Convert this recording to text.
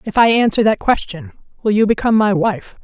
If I answer that question, will you become my wife?